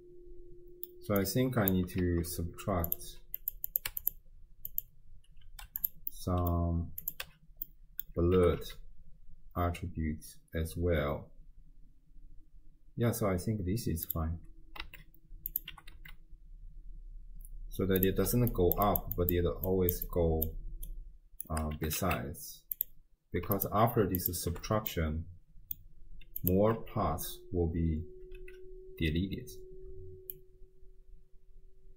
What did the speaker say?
So I think I need to subtract some blurred attributes as well. Yeah, so I think this is fine. So that it doesn't go up, but it always go besides. Because after this subtraction, more parts will be deleted.